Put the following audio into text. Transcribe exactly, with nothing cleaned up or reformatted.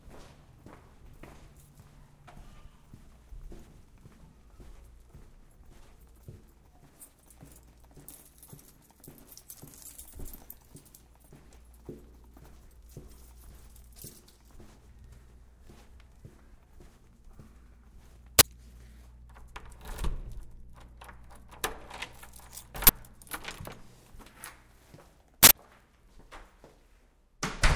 (no speech)